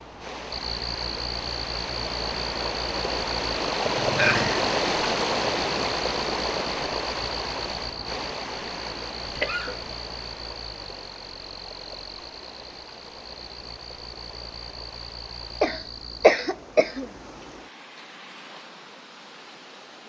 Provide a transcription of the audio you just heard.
(no speech)